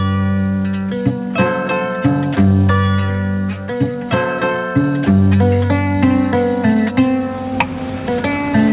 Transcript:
(no speech)